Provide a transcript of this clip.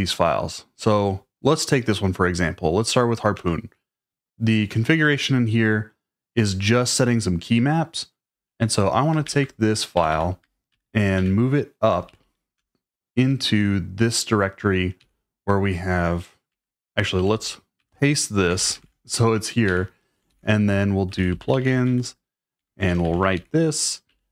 these files. So let's take this one for example. Let's start with Harpoon. The configuration in here is just setting some key maps. And so I want to take this file and move it up into this directory where we have, actually, let's paste this so it's here. And then we'll do plugins and we'll write this.